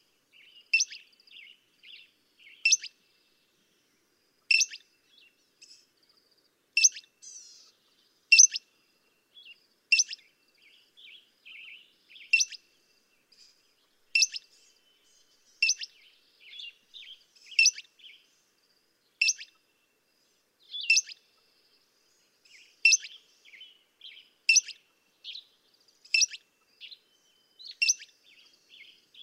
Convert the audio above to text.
(no speech)